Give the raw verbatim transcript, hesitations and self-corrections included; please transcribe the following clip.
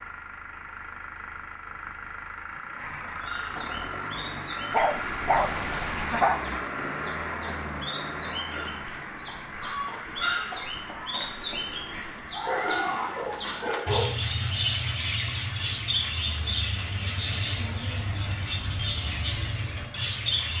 (no speech)